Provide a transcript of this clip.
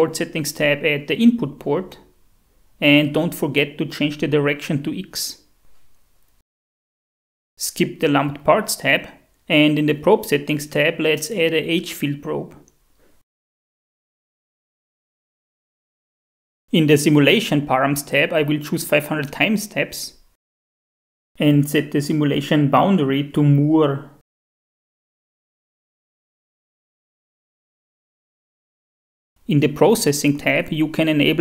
Port settings tab at the input port, and don't forget to change the direction to X. Skip the lumped parts tab, and in the probe settings tab let's add a H-field probe. In the simulation params tab I will choose 500 time steps and set the simulation boundary to Moore. In the processing tab you can enable